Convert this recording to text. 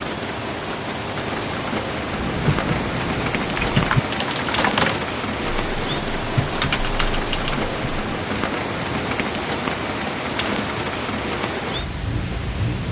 (no speech)